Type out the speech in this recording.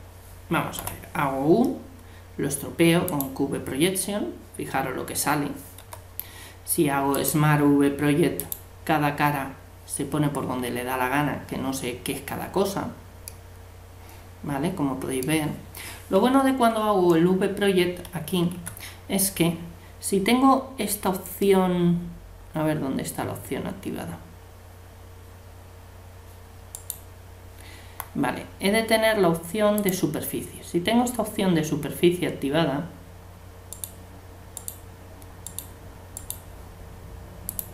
Vamos a ver, hago U, lo estropeo con Cube Projection, fijaros lo que sale. Si hago Smart V Project, cada cara se pone por donde le da la gana, que no sé qué es cada cosa, ¿vale? Como podéis ver. Lo bueno de cuando hago el V Project aquí es que si tengo esta opción, a ver dónde está la opción activada. Vale, he de tener la opción de superficie. Si tengo esta opción de superficie activada,